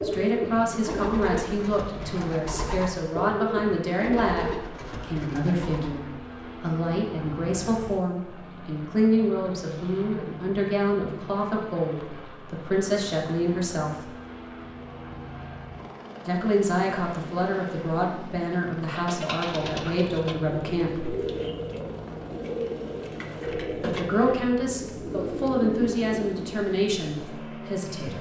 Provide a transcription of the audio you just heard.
Straight across his comrades he looked, till where, scarce a rod behind the daring lad, came another figure, a light and graceful form, in clinging robes of blue and undergown of cloth of gold, the Princess Jacqueline herself. Jacqueline's eye caught the flutter of the broad banner of the House of Arkell that waved over the rebel camp. But the girl countess, though full of enthusiasm and determination, hesitated.